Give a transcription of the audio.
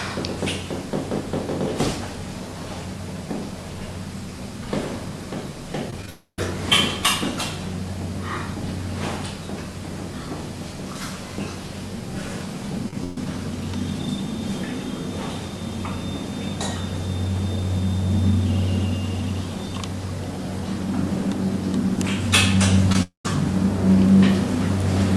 (no speech)